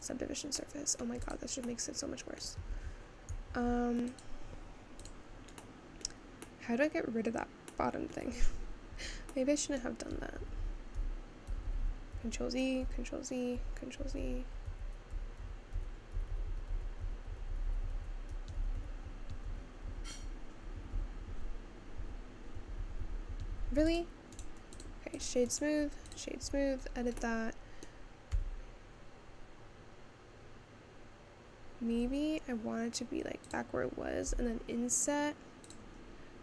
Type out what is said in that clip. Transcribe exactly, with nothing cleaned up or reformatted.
Subdivision surface. Oh my god, that should make it so much worse. Um, how do I get rid of that bottom thing? Maybe I shouldn't have done that. Control Z, Control Z, Control Z. Really? Okay, shade smooth, shade smooth, edit that. Maybe I want it to be like back where it was, and then inset